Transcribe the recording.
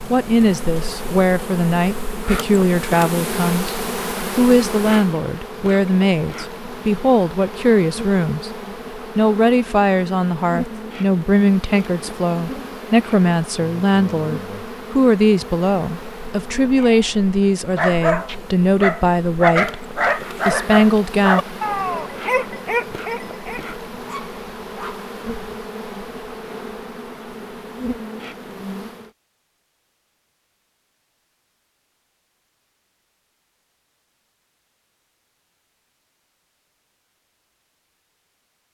What inn is this, where for the night peculiar traveller comes? Who is the landlord? Where the maids? Behold, what curious rooms! No ruddy fires on the hearth, no brimming tankards flow. Necromancer, landlord, who are these below? Of tribulation these are they, denoted by the white, the spangled gown.